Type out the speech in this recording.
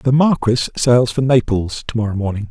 The Marquis sails for Naples tomorrow morning.